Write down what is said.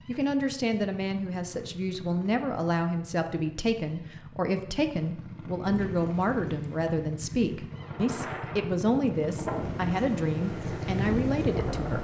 You can understand that a man who has such views will never allow himself to be taken, or if taken, will undergo martyrdom rather than speak. It was only this: I had a dream, and I related it to her.